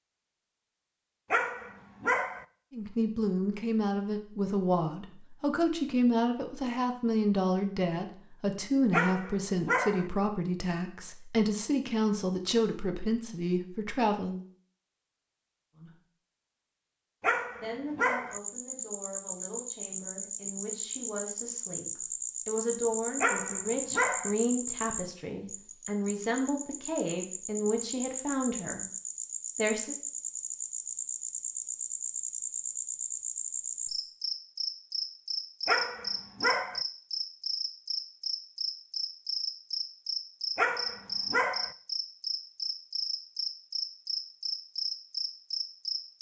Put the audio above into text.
Pinckney Bloom came out of it with a wad. Okochee came out of it with a $500,000 debt, a 2.5% city property tax, and a city council that showed a propensity for traveling. Then the cat opened the door of a little chamber in which she was to sleep. It was adorned with rich green tapestry, and resembled the cave in which she had found her. There